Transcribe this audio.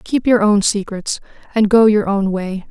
Keep your own secrets and go your own way.